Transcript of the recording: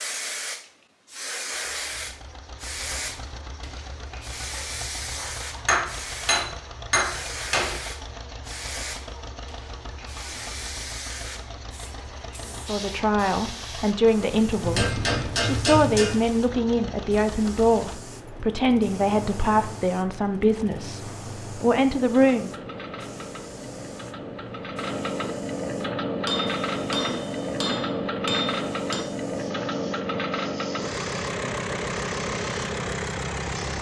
For the trial, and during the interval, she saw these men looking in at the open door, pretending they had to pass there on some business, or enter the room.